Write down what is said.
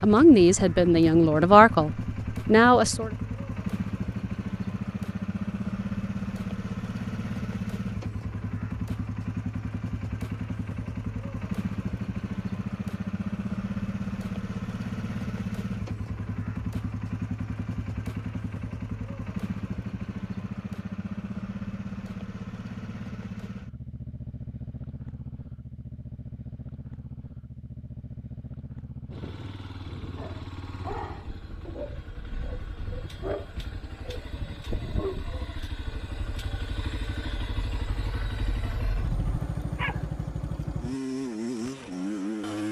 Among these had been the young Lord of Arkle, now a sort of...